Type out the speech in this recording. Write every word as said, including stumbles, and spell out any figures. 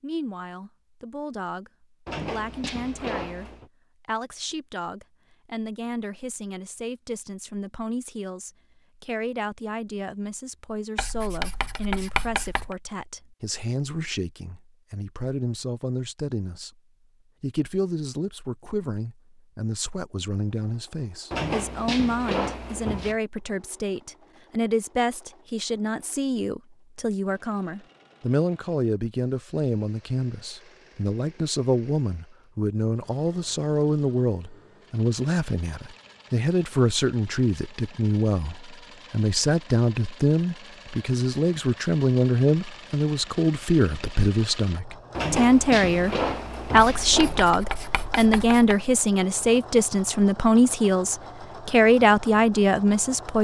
Meanwhile, the Bulldog, the Black and Tan Terrier, Alex Sheepdog, and the gander hissing at a safe distance from the pony's heels carried out the idea of Missus Poyser's solo in an impressive quartet. His hands were shaking, and he prided himself on their steadiness. He could feel that his lips were quivering, and the sweat was running down his face. His own mind is in a very perturbed state, and it is best he should not see you till you are calmer. The melancholia began to flame on the canvas, in the likeness of a woman who had known all the sorrow in the world and was laughing at it. They headed for a certain tree that Dick knew well, and they sat down to Thin because his legs were trembling under him and there was cold fear at the pit of his stomach. Tan Terrier, Alex Sheepdog, and the gander hissing at a safe distance from the pony's heels carried out the idea of Missus Poyser